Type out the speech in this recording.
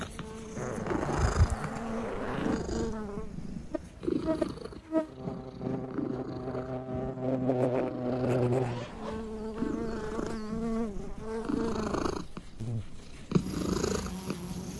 (no speech)